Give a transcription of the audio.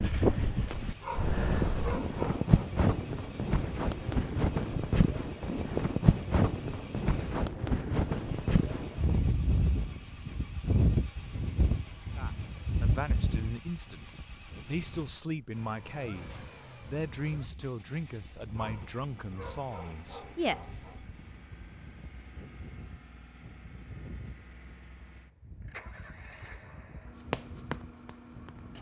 And vanished in an instant. They still sleep in my cave. Their dream still drinketh at my drunken songs. Yes.